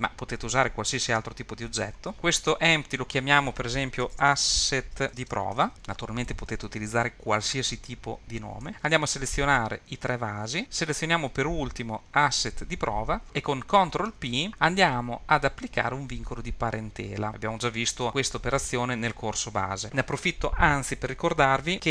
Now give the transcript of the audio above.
ma potete usare qualsiasi altro tipo di oggetto. Questo empty lo chiamiamo per esempio asset di prova, naturalmente potete utilizzare qualsiasi tipo di nome. Andiamo a selezionare i 3 vasi, selezioniamo per ultimo asset di prova e con CTRL P andiamo ad applicare un vincolo di parentela. Abbiamo già visto questa operazione nel corso base. Ne approfitto anzi per ricordarvi che